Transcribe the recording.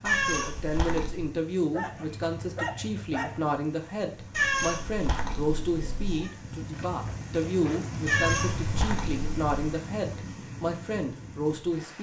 After a 10-minute interview, which consisted chiefly of nodding the head, my friend rose to his feet to depart.